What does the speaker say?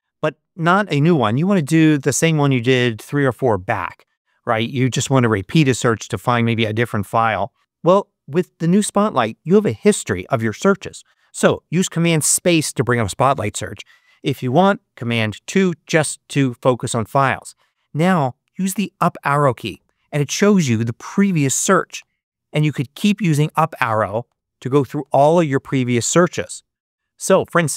but not a new one. You want to do the same one you did 3 or 4 back, right? You just want to repeat a search to find maybe a different file. Well, with the new Spotlight, you have a history of your searches. So use Command Space to bring up Spotlight search. If you want, Command 2 just to focus on files. Now use the up arrow key and it shows you the previous search. And you could keep using up arrow to go through all of your previous searches. So for instance,